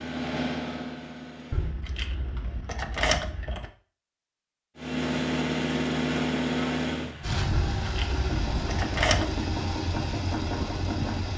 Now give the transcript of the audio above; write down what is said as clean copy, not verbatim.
(no speech)